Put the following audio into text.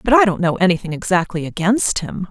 but I don't know anything exactly against him.